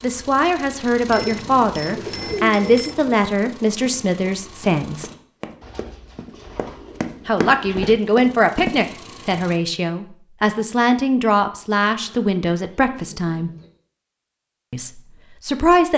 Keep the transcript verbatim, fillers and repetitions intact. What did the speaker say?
The squire has heard about your father, and this is the letter Mister Smithers sends. How lucky we didn't go in for a picnic, said Horatio, as the slanting drops lashed the windows at breakfast time. Surprised that